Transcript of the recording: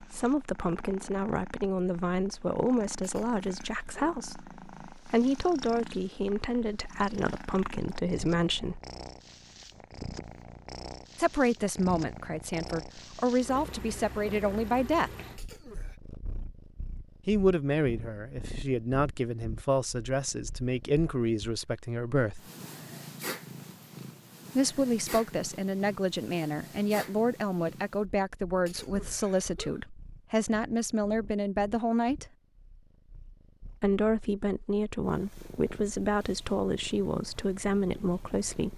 Some of the pumpkins now ripening on the vines were almost as large as Jack's house, and he told Dorothy he intended to add another pumpkin to his mansion. "Separate this moment," cried Sanford, "or resolve to be separated only by death." He would have married her if she had not given him false addresses to make inquiries respecting her birth. Miss Woodley spoke this in a negligent manner, and yet Lord Elmwood echoed back the words with solicitude. "Has not Miss Milner been in bed the whole night?" And Dorothy bent near to one, which was about as tall as she was, to examine it more closely.